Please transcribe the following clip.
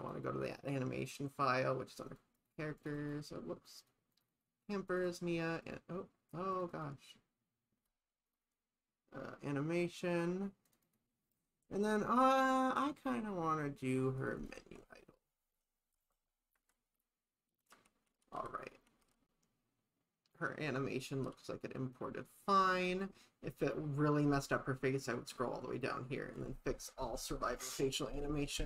I want to go to the animation file, which is under characters. So, whoops. Campers, Nia, and oh gosh. Animation. And then, I kind of want to do her menu idle. Alright. Her animation looks like it imported fine. If it really messed up her face, I would scroll all the way down here and then fix all survivor facial animation.